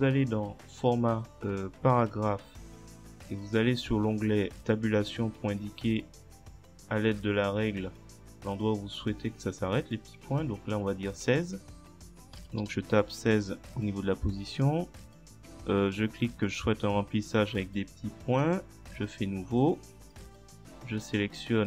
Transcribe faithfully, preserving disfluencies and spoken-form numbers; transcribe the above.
Vous allez dans format euh, paragraphe et vous allez sur l'onglet tabulation pour indiquer à l'aide de la règle l'endroit où vous souhaitez que ça s'arrête, les petits points. Donc là on va dire seize. Donc je tape seize au niveau de la position. Euh, je clique que je souhaite un remplissage avec des petits points. Je fais nouveau. Je sélectionne